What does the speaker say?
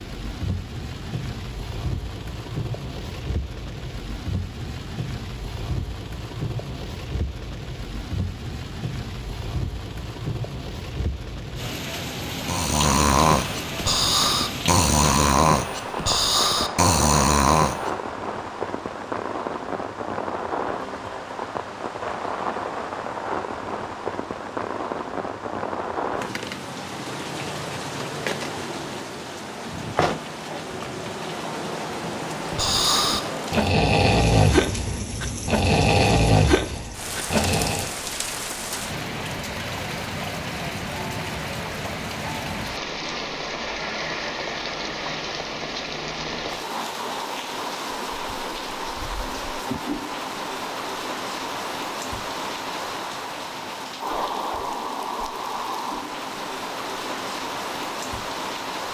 (no speech)